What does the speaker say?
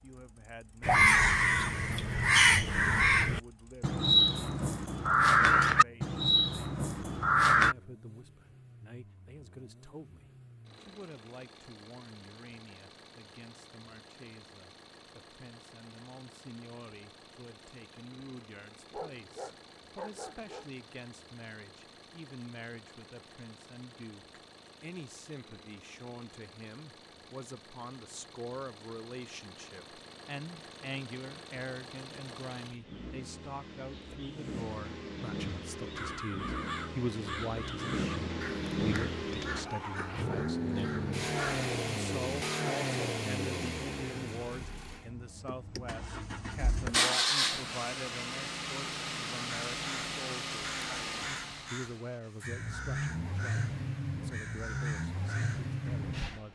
You have had would live. I've heard them whisper. Nay, they as good as told me. She would have liked to warn Urania against the Marchesa, the prince and the Monsignori who had taken Rudyard's place, but especially against marriage, even marriage with a prince and duke. Any sympathy shown to him was upon the score of relationship. And, angular, arrogant, and grimy, they stalked out through the door. Ratchet stopped his tears. He was as white as a sheet. We looked at him steadily in the face and never moved. So also ended the Indian Wars in the Southwest. Captain Lawton provided an escort of American soldiers. He was aware of a great scratch on his back, so the grey horse seemed to carry him mud.